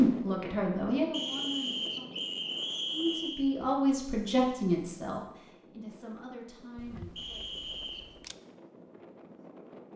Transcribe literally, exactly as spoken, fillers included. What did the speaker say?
Look at her, though. You have to be always projecting itself into some other time and place.